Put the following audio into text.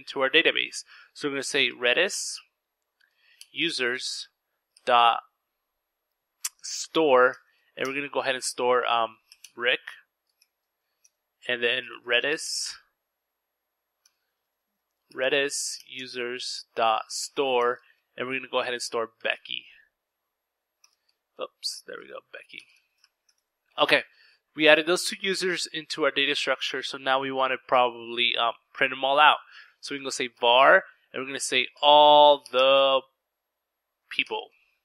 to our database. So we're going to say Redis users dot store, and we're going to go ahead and store Rick, and then Redis users dot store, and we're going to go ahead and store Becky. Oops, there we go, Becky. Okay, we added those two users into our data structure, so now we want to probably print them all out. So we can go say var, and we're going to say all the people.